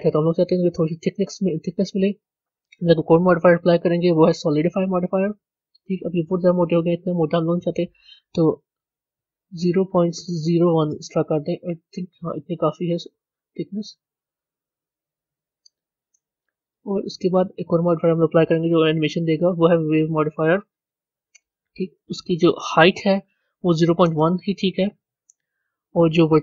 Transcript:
तो हम लोग चाहते हैं कि थोड़ी सी थिकनेस मिले। जब कोड मॉडिफायर अप्लाई करेंगे वो है सॉलिडिफाई मॉडिफायर। ठीक, अब ये बहुत ज़्यादा मोटे हो गए, इतने मोटा हम लोग चाहते हैं तो 0.01 एक्स्ट्रा कर दें। आई थिंक हाँ इतनी काफ़ी है थिकनेस। और उसके बाद एक और मॉडिफायर हम अप्लाई करेंगे जो एनिमेशन देगा, वो है वेव मॉडिफायर। ठीक, उसकी जो हाइट है वो 0.1 ही ठीक है, और जो